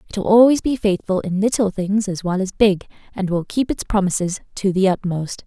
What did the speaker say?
It will always be faithful in little things as well as big, and will keep its promises to the utmost.